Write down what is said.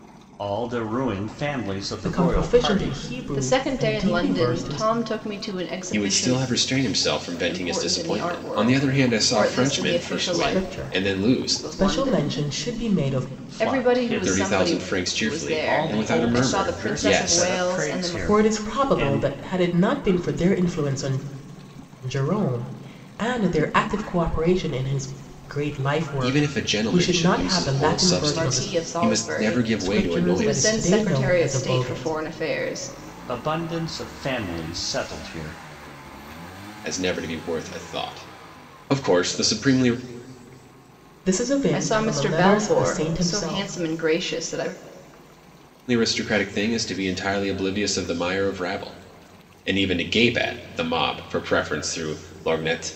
all the ruined families of the royal parties. The second day in London, Tom took me to an exhibition. He would still have restrained himself from venting his disappointment. On the other hand, I saw Frenchmen first win, and then lose. Special mention should be made of everybody who was 30,000 francs cheerfully, and without a murmur. I saw the Princess of Wales and the... For it is probable that had it not been for their influence on Jerome, and their active cooperation in his great life work, even if a gentleman we should not have the Latin version of he must never give way to annoyance. He was then Secretary of State for Foreign Affairs. Abundance of families settled here. As never to be worth a thought. Of course, the supremely... This is a bit I saw Mr. Balfour, so handsome and gracious that The aristocratic thing is to be entirely oblivious of the mire of rabble, and even to gape at the mob for preference through lorgnette.